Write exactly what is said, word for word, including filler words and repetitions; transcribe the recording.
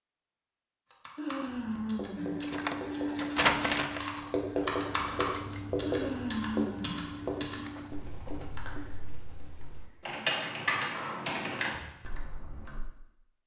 (no speech)